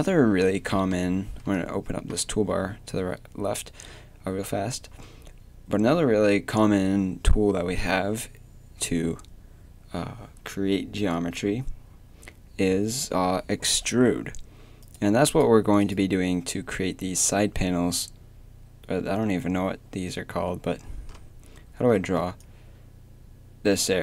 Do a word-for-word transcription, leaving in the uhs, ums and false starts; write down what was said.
Another really common, I'm going to open up this toolbar to the right, left uh, real fast, but another really common tool that we have to uh, create geometry is uh, extrude. And that's what we're going to be doing to create these side panels. I don't even know what these are called, but how do I draw this area?